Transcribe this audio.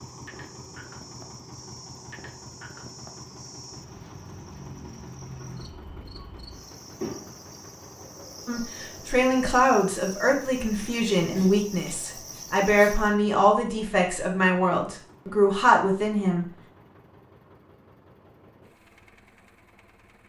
Trailing clouds of earthly confusion and weakness, I bear upon me all the defects of my world, grew hot within him.